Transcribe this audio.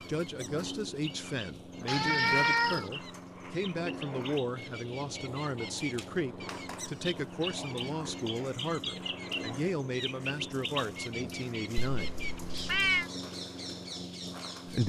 Judge Augustus H. Fenn, Major and Brevet Colonel, came back from the war having lost an arm at Cedar Creek to take a course in the law school at Harvard, and Yale made him a Master of Arts in 1889.